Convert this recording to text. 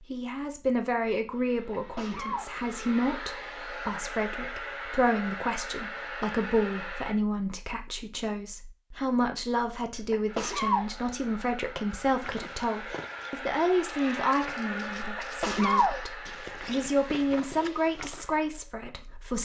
"He has been a very agreeable acquaintance, has he not?" asked Frederick, throwing the question like a ball for anyone to catch who chose. How much love had to do with this change, not even Frederick himself could have told. "Of the earliest things I can remember," said Margaret, "was your being in some great disgrace, Fred, for